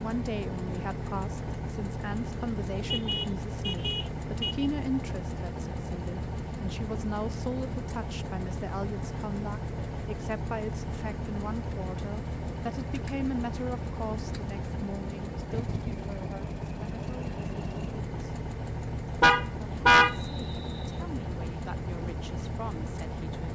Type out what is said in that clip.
One day only had passed since Anne's conversation with Mrs. Smith, but a keener interest had succeeded, and she was now so little touched by Mr. Elliott's conduct, except by its effect in one quarter, that it became a matter of course the next morning still to defer her explanatory visit. "Tell me where you got your riches from," said he to